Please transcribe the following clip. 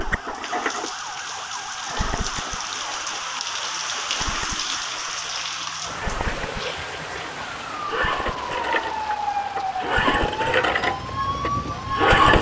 (no speech)